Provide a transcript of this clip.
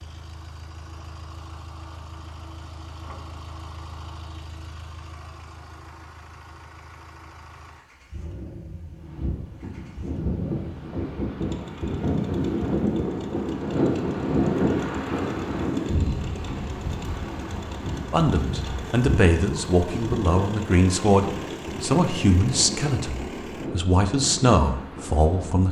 Abundant, and the bathers walking below on the greensward saw a human skeleton, as white as snow, fall from the